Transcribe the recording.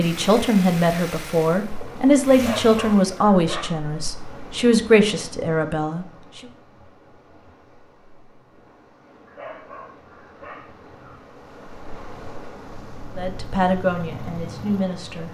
Lady Chiltern had met her before, and as Lady Chiltern was always generous, she was gracious to Arabella. Led to Patagonia and its new minister.